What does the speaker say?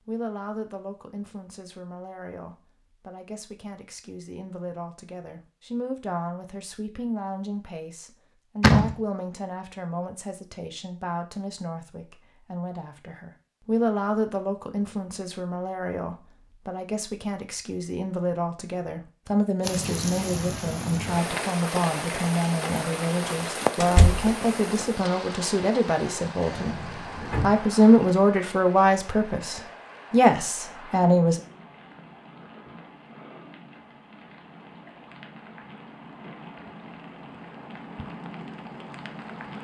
We'll allow that the local influences were malarial, but I guess we can't excuse the invalid altogether. She moved on with her sweeping, lounging pace, and Jack Wilmington, after a moment's hesitation, bowed to Miss Northwick and went after her. We'll allow that the local influences were malarial, but I guess we can't excuse the invalid altogether. Some of the ministers mingled with her and tried to form a bond between them and the other villagers. Well, you can't make the discipline over to suit everybody, said Bolton. I presume it was ordered for a wise purpose. Yes, Annie was...